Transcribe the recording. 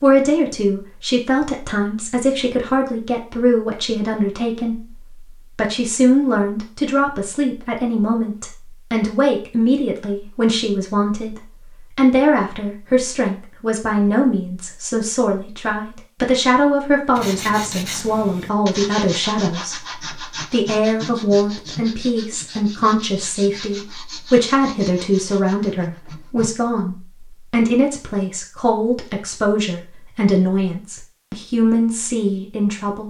For a day or two, she felt at times as if she could hardly get through what she had undertaken. But she soon learned to drop asleep at any moment, and wake immediately when she was wanted, and thereafter her strength was by no means so sorely tried. But the shadow of her father's absence swallowed all the other shadows. The air of warmth and peace and conscious safety, which had hitherto surrounded her, was gone, and in its place cold exposure and annoyance, a human sea in trouble.